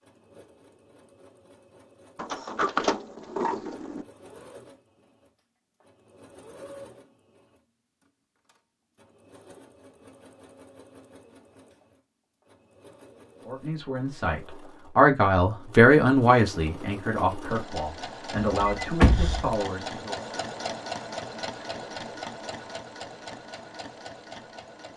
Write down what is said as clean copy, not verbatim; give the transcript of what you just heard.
Orkneys were in sight. Argyle, very unwisely, anchored off Kirkwall, and allowed 2 of his followers to go.